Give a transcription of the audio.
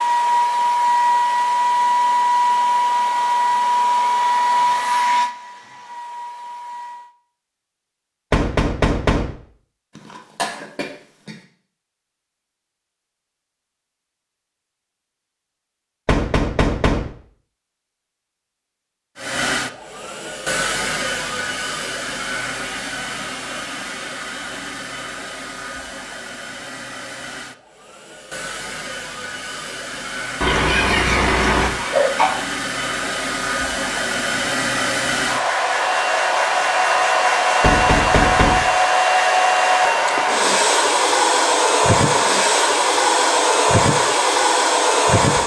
(no speech)